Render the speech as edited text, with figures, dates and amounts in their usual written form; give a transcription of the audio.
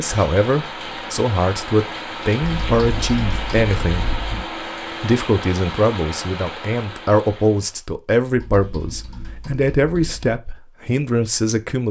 It's, however, so hard to attain or achieve anything. Difficulties and troubles without end are opposed to every purpose, and at every step hindrances accumulate.